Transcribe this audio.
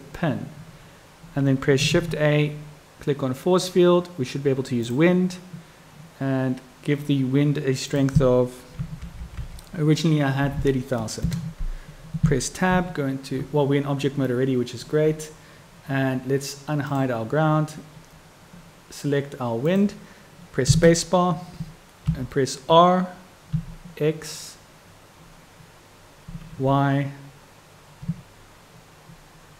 pen. And then press Shift A, click on force field. We should be able to use wind and give the wind a strength of, originally I had 30,000. Press Tab, go into, well, we're in object mode already, which is great. And let's unhide our ground. Select our wind, press spacebar, and press R, X, Y,